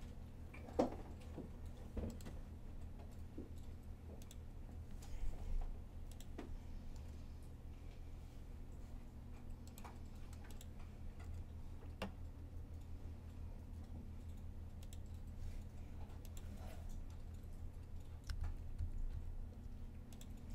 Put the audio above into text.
(no speech)